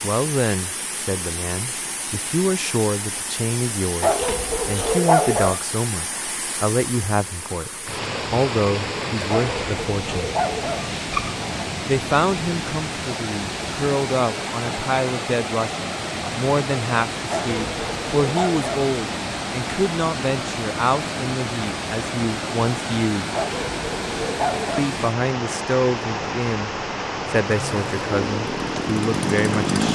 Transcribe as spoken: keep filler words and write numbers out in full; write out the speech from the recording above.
"Well then," said the man, "if you are sure that the chain is yours, and if you want the dog so much, I'll let you have him for it, although he's worth a fortune." They found him comfortably curled up on a pile of dead rushes, more than half asleep, for he was old and could not venture out in the heat as he once used. "Sleep behind the stove within," said their soldier cousin, who looked very much ashamed.